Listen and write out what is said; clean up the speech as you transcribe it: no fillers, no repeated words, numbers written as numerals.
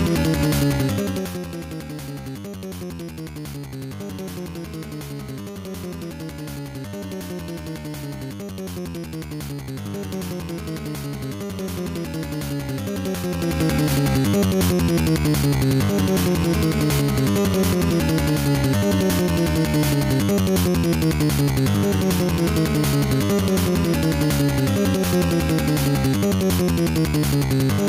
(no speech)